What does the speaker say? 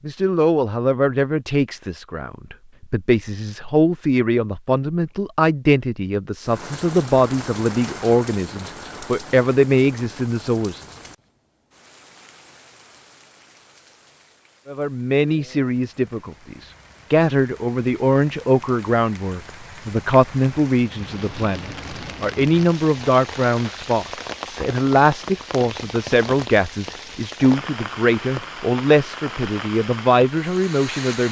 Mr. Lowell, however, never takes this ground, but bases his whole theory on the fundamental identity of the substance of the bodies of living organisms wherever they may exist in the solar system. However, many serious difficulties, scattered over the orange-ochre groundwork of the continental regions of the planet, are any number of dark brown spots. The inelastic force of the several gases is due to the greater or less rapidity of the vibratory motion of their